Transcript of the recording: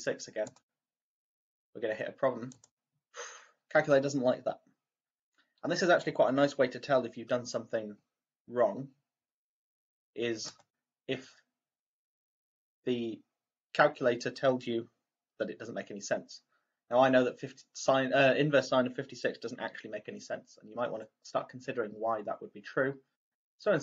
6 again. We're going to hit a problem. Calculator doesn't like that. And this is actually quite a nice way to tell if you've done something wrong, is if the calculator tells you that it doesn't make any sense. Now I know that inverse sine of 56 doesn't actually make any sense, and you might want to start considering why that would be true. So